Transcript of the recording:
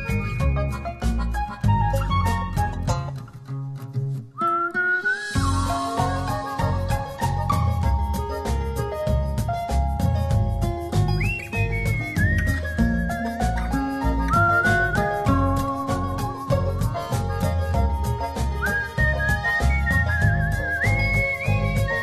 (no speech)